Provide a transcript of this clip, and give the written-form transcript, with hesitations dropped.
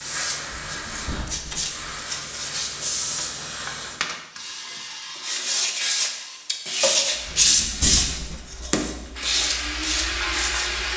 (no speech)